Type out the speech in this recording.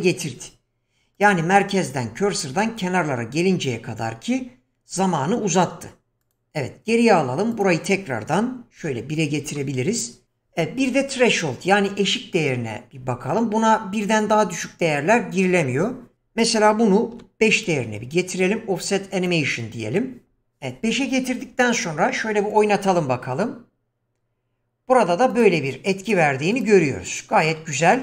getirdi. Yani merkezden, cursor'dan kenarlara gelinceye kadar ki zamanı uzattı. Evet, geriye alalım. Burayı tekrardan şöyle 1'e getirebiliriz. Evet, bir de threshold yani eşik değerine bir bakalım. Buna birden daha düşük değerler girilemiyor. Mesela bunu 5 değerine bir getirelim. Offset animation diyelim. Evet, 5'e getirdikten sonra şöyle bir oynatalım bakalım. Burada da böyle bir etki verdiğini görüyoruz. Gayet güzel.